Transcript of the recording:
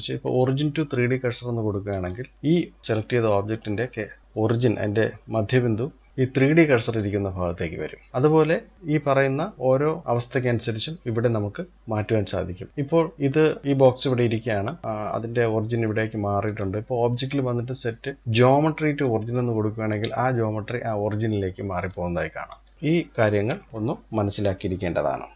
പക്ഷേ ഇപ്പോൾ origin to 3D cursor എന്ന് കൊടുക്കുകയാണെങ്കിൽ ഈ സെലക്ട് ചെയ്ത ഓബ്ജക്റ്റിൻ്റെ ഒറിജിൻ അതിൻ്റെ മധ്യബിന്ദു ഈ 3D കഴ്സർ ഇരിക്കുന്ന ഭാഗത്തേക്ക് വരും. അതുപോലെ ഈ പറയുന്ന ഓരോ അവസ്ഥയ്ക്കനുസരിച്ചും ഇവിടെ നമുക്ക് മാറ്റുവാൻ സാധിക്കും. ഇപ്പോൾ ഈ ബോക്സ് ഇവിടെ ഇരിക്കുകയാണ്, അതിൻ്റെ ഒറിജിൻ ഇവിടേക്ക് മാറിയിട്ടുണ്ട്. ഇപ്പോൾ ഓബ്ജക്റ്റിൽ വന്നിട്ട് സെറ്റ് ജോമെട്രി ടു ഒറിജിൻ എന്ന് കൊടുക്കുകയാണെങ്കിൽ ആ ജോമെട്രി ആ ഒറിജിനിലേക്ക് മാറിപ്പോകുന്നതായി കാണാം. ഈ കാര്യങ്ങൾ ഒന്ന് മനസ്സിലാക്കിയിരിക്കേണ്ടതാണ്.